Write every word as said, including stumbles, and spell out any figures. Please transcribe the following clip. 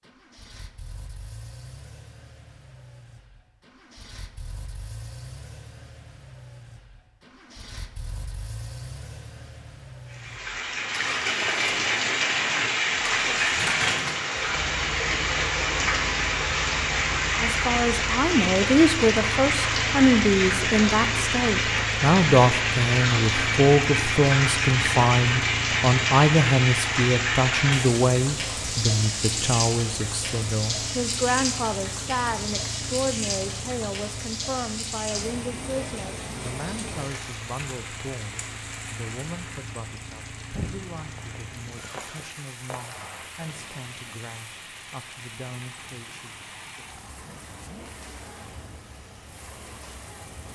As far as I know, these were the first honeybees in that state. Now doth came with fog of thorns confined, on either hemisphere touching the way beneath the towers of Seville. His grandfather's sad and extraordinary tale was confirmed by a wounded prisoner. The man carried his bundle of thorns, the woman had but it up. Everyone who had more possession of monk and scanty grass after the downy creature.